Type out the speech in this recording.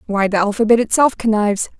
Why the alphabet itself connives.